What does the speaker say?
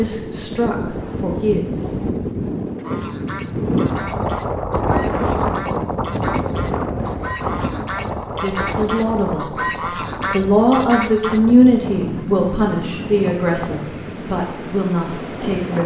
Struck forgives. This is laudable. The law of the community will punish the aggressor, but will not take revenge.